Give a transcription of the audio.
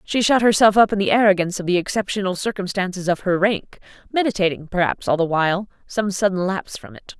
She shut herself up in the arrogance of the exceptional circumstances of her rank, meditating, perhaps all the while, some sudden lapse from it.